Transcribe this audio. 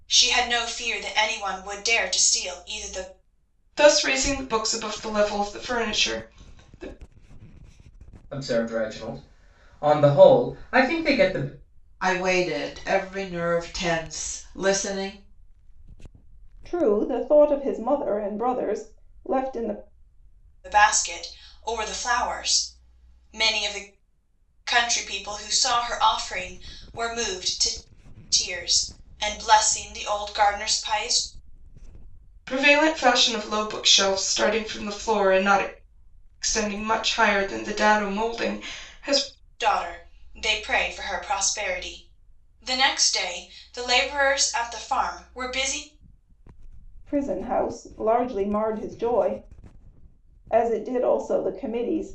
She had no fear that anyone would dare to steal either the... thus raising the books above the level of the furniture. Observed Reginald. On the whole, I think they get the... I waited, every nerve tense, listening. True, the thought of his mother and brothers, left in the basket, or the flowers. Many of the country people who saw her offering were moved to tears, and blessing the old gardener's pious prevalent fashion of low bookshelves starting from the floor and not extending much higher than the dado molding, has daughter, they pray for her prosperity. The next day, the laborers at the farm were busy. Prison house largely marred his joy, as it did also the committee's.